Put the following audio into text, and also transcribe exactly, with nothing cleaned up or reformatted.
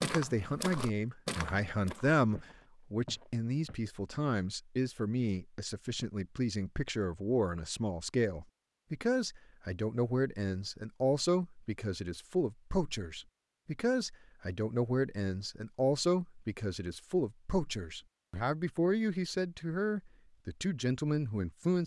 because they hunt my game and I hunt them, which in these peaceful times is for me a sufficiently pleasing picture of war on a small scale. Because I don't know where it ends, and also because it is full of poachers. Because I don't know where it ends, and also because it is full of poachers. "I have before you," he said to her, "the two gentlemen who influence